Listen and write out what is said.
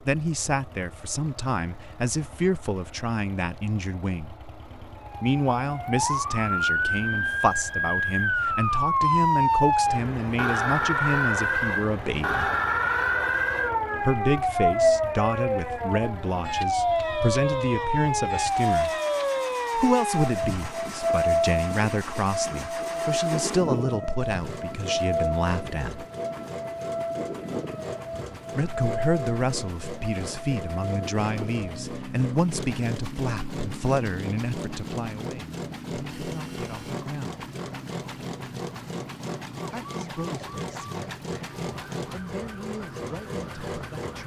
Then he sat there for some time as if fearful of trying that injured wing. Meanwhile, Mrs. Tanager came and fussed about him and talked to him and coaxed him and made as much of him as if he were a baby. Her big face, dotted with red blotches, presented the appearance of a skimmer. "Who else would it be?" sputtered Jenny rather crossly, for she was still a little put out because she had been laughed at. Redcoat heard the rustle of Peter's feet among the dry leaves, and at once began to flap and flutter in an effort to fly away. He could not get off the ground. At his rose place, and there he is, right on top of that